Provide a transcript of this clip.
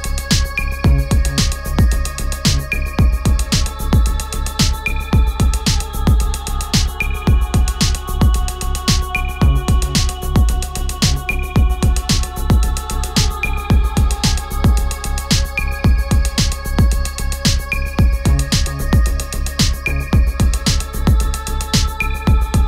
(no speech)